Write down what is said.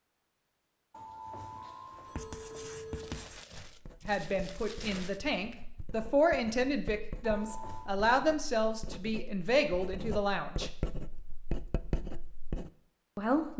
had been put in the tank, the 4 intended victims allowed themselves to be inveigled into the lounge. Well,